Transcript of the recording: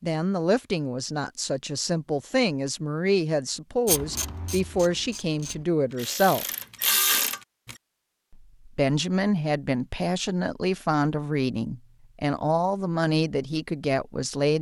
Then the lifting was not such a simple thing as Marie had supposed before she came to do it herself. Benjamin had been passionately fond of reading, and all the money that he could get was laid